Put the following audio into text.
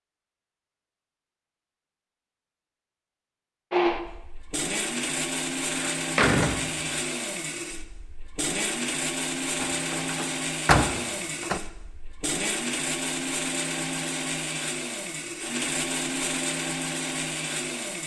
(no speech)